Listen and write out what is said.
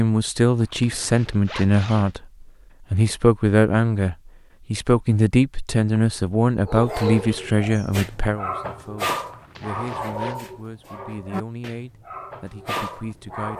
was still the chief sentiment in her heart, and he spoke without anger. He spoke in the deep tenderness of one about to leave his treasure amid perils and foes, where his remembered words would be the only aid that he could bequeath to guide